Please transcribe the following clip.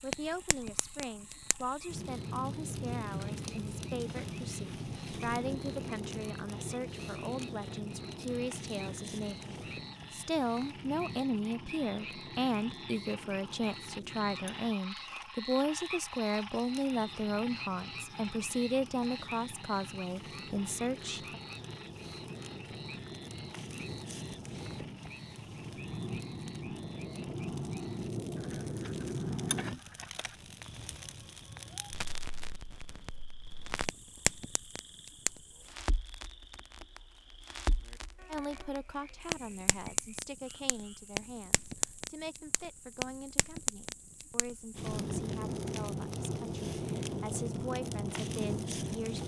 With the opening of spring, Walter spent all his spare hours in his favorite pursuit, riding through the country on a search for old legends or curious tales of the neighborhood. Still, no enemy appeared, and, eager for a chance to try their aim, the boys of the square boldly left their own haunts and proceeded down the cross causeway in search put a cocked hat on their heads and stick a cane into their hands to make them fit for going into company. Stories and poems he had to tell about his country, as his boyfriends had been years